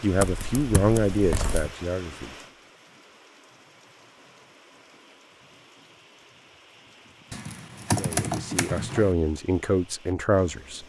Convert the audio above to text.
You have a few wrong ideas about geography. When you see Australians in coats and trousers.